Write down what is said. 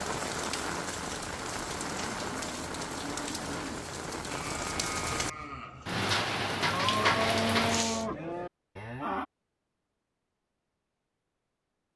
(no speech)